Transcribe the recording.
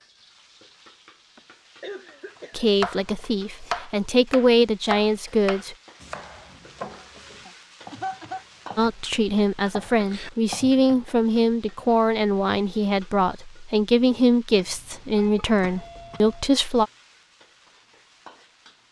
cave like a thief and take away the giant's goods. Not treat him as a friend, receiving from him the corn and wine he had brought, and giving him gifts in return. Milked his flock,